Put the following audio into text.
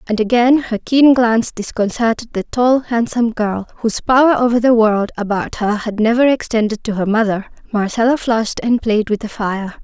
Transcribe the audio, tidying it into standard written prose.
And again her keen glance disconcerted the tall, handsome girl, whose power over the world about her had never extended to her mother. Marcella flushed and played with the fire.